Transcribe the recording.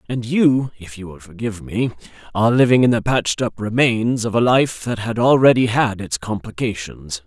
And you, if you will forgive me, are living in the patched-up remains of a life that had already had its complications.